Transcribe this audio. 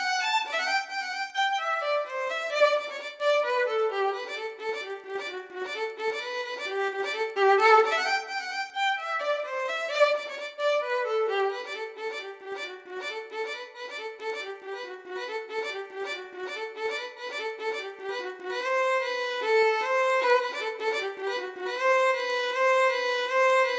(no speech)